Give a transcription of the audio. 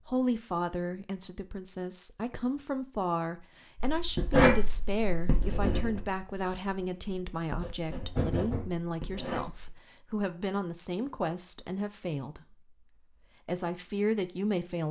"Holy Father," answered the princess, "I come from far, and I should be in despair if I turned back without having attained my object. Pity men like yourself, who have been on the same quest and have failed. As I fear that you may fail